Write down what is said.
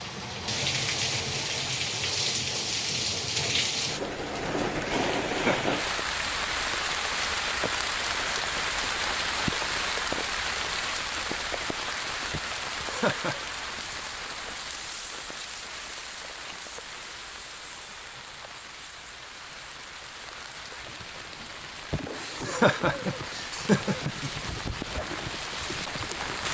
(no speech)